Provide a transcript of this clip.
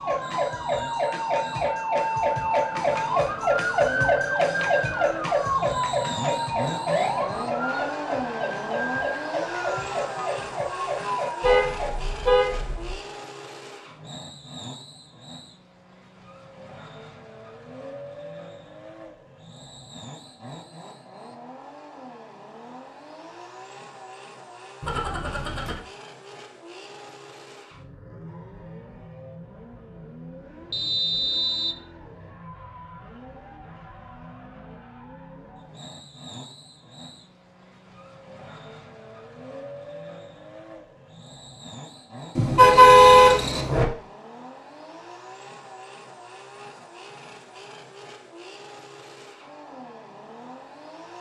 (no speech)